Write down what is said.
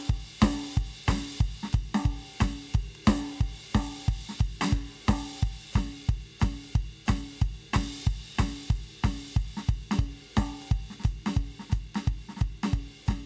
(no speech)